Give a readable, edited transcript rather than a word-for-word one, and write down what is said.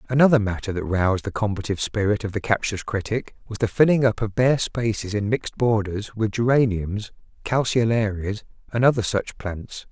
Another matter that roused the combative spirit of the captious critic was the filling up of bare spaces in mixed borders with geraniums, calceolarias, and other such plants.